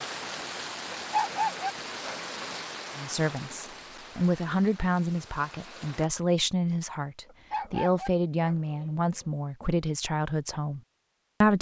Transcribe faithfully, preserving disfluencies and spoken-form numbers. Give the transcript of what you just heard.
And servants, and with a hundred pounds in his pocket and desolation in his heart, the ill-fated young man once more quitted his childhood's home. Not a